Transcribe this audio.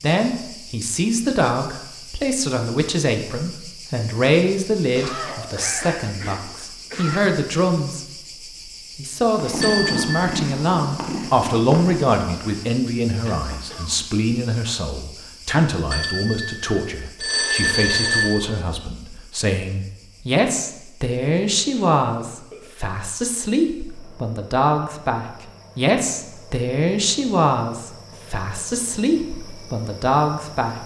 Then he seized the dog, placed it on the witch's apron, and raised the lid of the second box. He heard the drums. He saw the soldiers marching along. After long regarding it with envy in her eyes and spleen in her soul, tantalized almost to torture, she faces towards her husband, saying, "Yes, there she was, fast asleep on the dog's back. Yes, there she was, fast asleep on the dog's back."